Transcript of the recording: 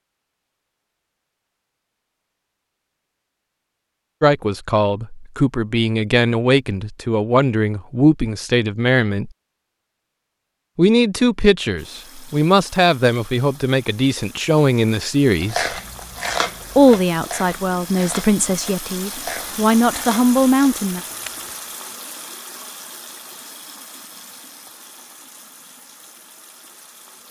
Strike was called, Cooper being again awakened to a wondering, whooping state of merriment. "We need 2 pitchers. We must have them if we hope to make a decent showing in the series." "All the outside world knows the Princess Yetive. Why not the humble mountain man?"